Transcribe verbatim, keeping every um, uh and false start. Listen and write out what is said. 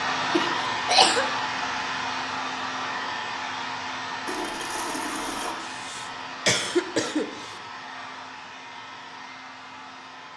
(no speech)